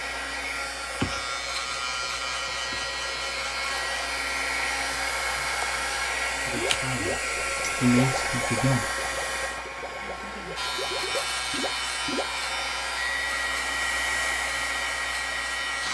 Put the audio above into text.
Again.